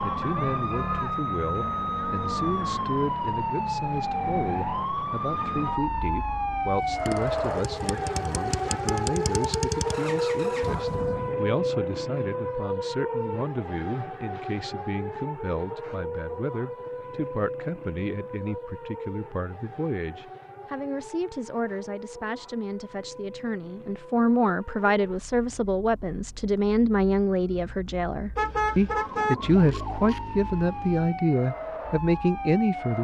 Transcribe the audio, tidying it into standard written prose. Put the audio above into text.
The two men worked with a will, and soon stood in a good-sized hole, about 3 feet deep, whilst the rest of us looked on at their labors with the keenest interest. We also decided upon certain rendezvous, in case of being compelled by bad weather to part company at any particular part of the voyage. Having received his orders, I dispatched a man to fetch the attorney, and 4 more, provided with serviceable weapons, to demand my young lady of her jailer. That you have quite given up the idea of making any further